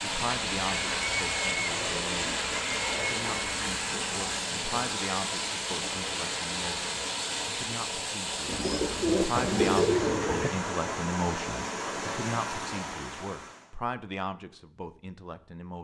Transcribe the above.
Reply to the object before I could not proceed to it work. Reply to the object before intellect and emotion. I could not proceed to his work. Reply to the objects of both intellect and emotion. I could not proceed to his work. Prior to the objects of both intellect and emotion.